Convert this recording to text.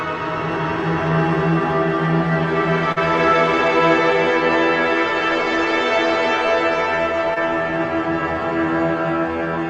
(no speech)